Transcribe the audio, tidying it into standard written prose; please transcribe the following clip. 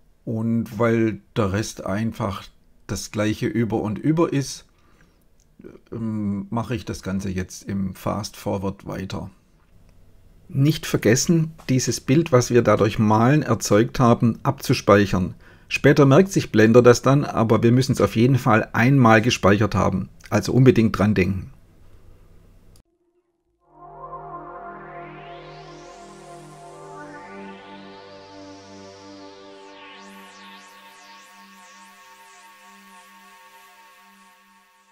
Und weil der Rest einfach das gleiche über und über ist, mache ich das Ganze jetzt im Fast Forward weiter. Nicht vergessen, dieses Bild, was wir dadurch Malen erzeugt haben, abzuspeichern. Später merkt sich Blender das dann, aber wir müssen es auf jeden Fall einmal gespeichert haben. Also unbedingt dran denken.